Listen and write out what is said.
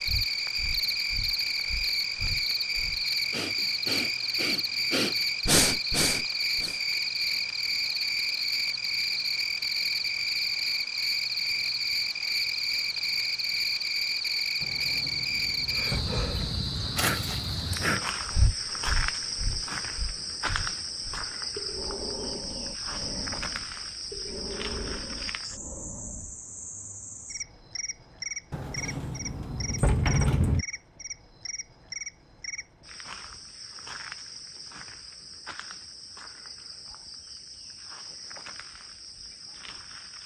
(no speech)